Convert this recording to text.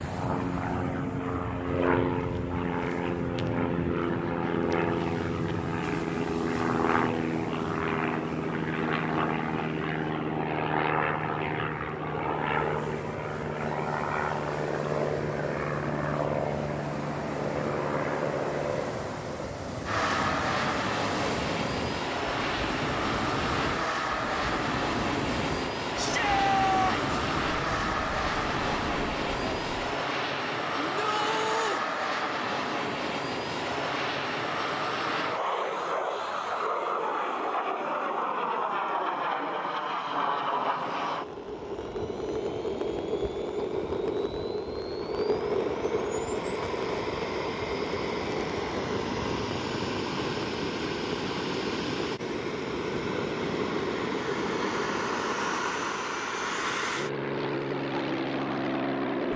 (no speech)